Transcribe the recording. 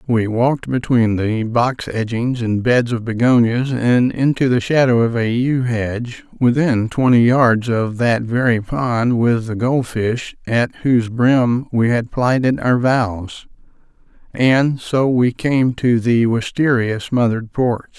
We walked between the box edgings and beds of begonias and into the shadow of a yew hedge, within 20 yards of that very pond with the goldfish at whose brim we had plighted our vows. And so we came to the wisteria-smothered porch.